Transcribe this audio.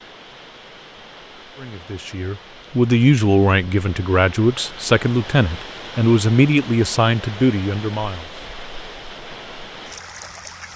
In the spring of this year, with the usual rank given to graduates, second lieutenant, and was immediately assigned to duty under Miles.